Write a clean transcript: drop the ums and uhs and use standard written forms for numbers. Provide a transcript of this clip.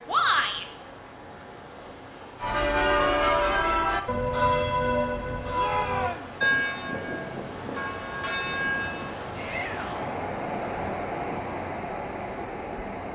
Why?